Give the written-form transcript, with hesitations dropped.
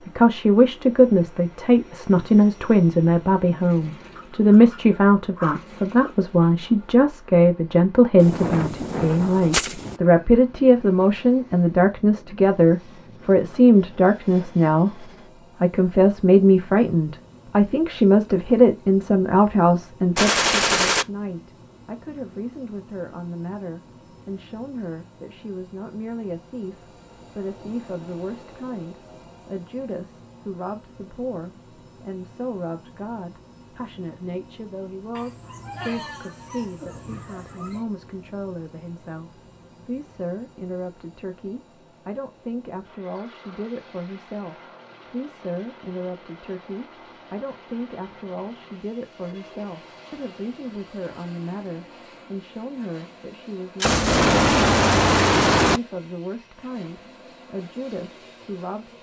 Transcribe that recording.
because she wished to goodness they'd take the snotty-nosed twins and their babby home, to the mischief out of that, for that was why she just gave a gentle hint about it being late. The rapidity of the motion and the darkness together, for it seemed darkness now, I confess made me frightened. I think she must have hid it in some outhouse and fetched it the next night. I could have reasoned with her on the matter, and shown her that she was not merely a thief, but a thief of the worst kind, a Judas who robbed the poor, and so robbed God. Passionate nature though he was, Faith could see that he had enormous control over himself. Please, sir, interrupted Turkey, I don't think after all she did it for herself. Please, sir, interrupted Turkey, I don't think after all she did it for herself. I could have reasoned with her on the matter, and shown her that she was not a thief of the worst kind, a Judas who robbed